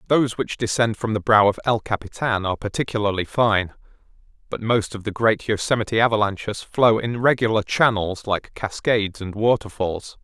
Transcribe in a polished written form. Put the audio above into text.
Those which descend from the brow of El Capitan are particularly fine, but most of the great Yosemite avalanches flow in regular channels like cascades and waterfalls.